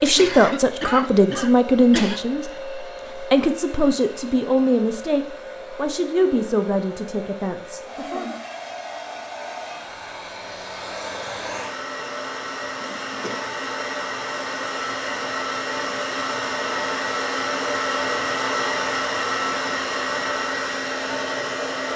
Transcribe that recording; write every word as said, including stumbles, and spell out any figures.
If she felt such confidence in my good intentions, and could suppose it to be only a mistake, why should you be so ready to take offense?